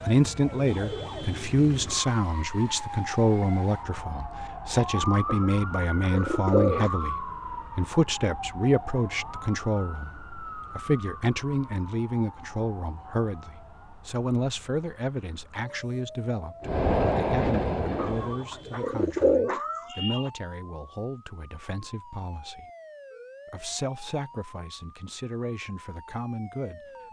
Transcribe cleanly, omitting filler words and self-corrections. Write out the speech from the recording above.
An instant later, confused sounds reached the control room electrophone, such as might be made by a man falling heavily, and footsteps reapproached the control room, a figure entering and leaving the control room hurriedly. So unless further evidence actually is developed, they haven't given orders to the contrary, the military will hold to a defensive policy of self-sacrifice and consideration for the common good.